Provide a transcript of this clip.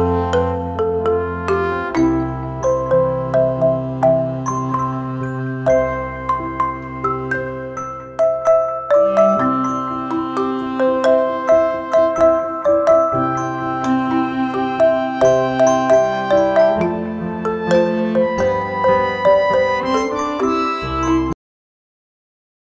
(no speech)